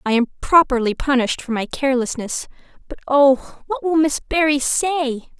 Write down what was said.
I am properly punished for my carelessness, but oh, what will Miss Barry say?